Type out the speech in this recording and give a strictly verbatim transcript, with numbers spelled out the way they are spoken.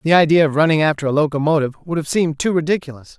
The idea of running after a locomotive would have seemed too ridiculous.